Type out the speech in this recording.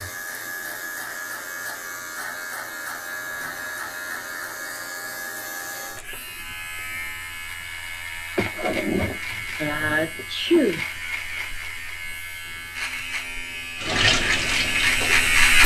Achoo.